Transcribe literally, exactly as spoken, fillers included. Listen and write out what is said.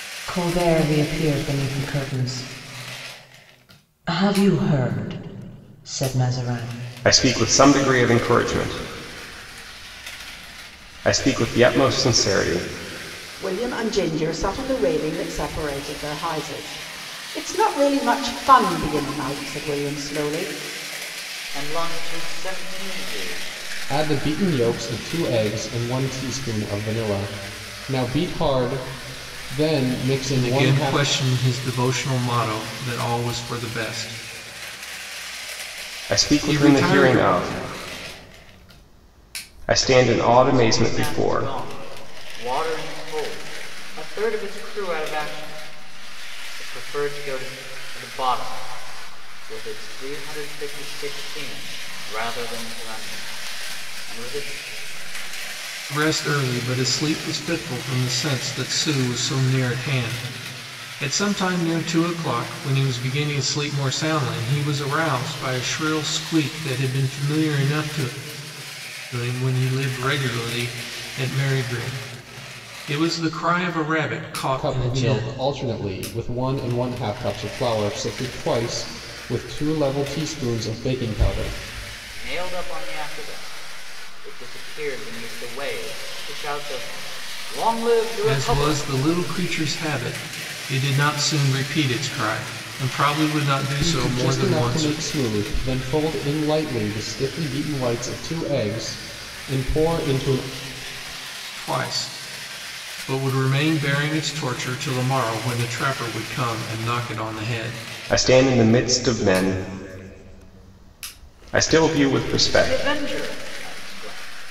Cold air reappeared beneath the curtains. "Have you heard?" said Mazarin. "I speak with some degree of encouragement. I speak with the utmost sincerity." William and Ginger sat on the railing that separated their houses. "It's not really much fun being a knight," said William slowly. "And longitude seventeen years. Add the beaten yolks of two eggs and one teaspoon of vanilla. Now beat hard, then mix in one half... Again questioned his devotional motto that all was for the best. I speak within the hearing of. I stand in awed amazement before. Water in the hold. A third of its crew out of action. It preferred to go to the bottom with its three hundred fifty-six seamen rather than to London. And with its rest early, but his sleep was fitful from the sense that Sue was so near at hand. At some time near two o'clock, when he was beginning to sleep more soundly, he was aroused by a shrill squeak that had been familiar enough to him when he lived regularly at Marygreen. It was the cry of a rabbit caught in a gin. Milk alternately with one and one half cups of flour sifted twice with two level teaspoons of baking powder. Nailed up on the afterdeck, it disappeared beneath the waves to shout of "Long live the Republic!" As was the little creature's habit, it did not soon repeat its cry, and probably would not do so more than once. Just enough to make smooth, then fold in lightly the stiffly beaten whites of two eggs, and pour into twice, but would remain bearing its torture till the morrow when the trapper would come and knock it on the head. I stand in the midst of men. I still view with respect. The Avenger!